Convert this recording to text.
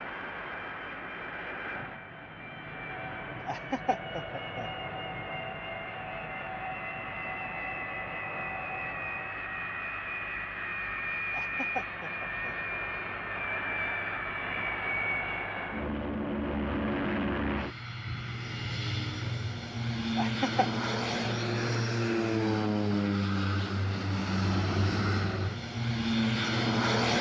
(no speech)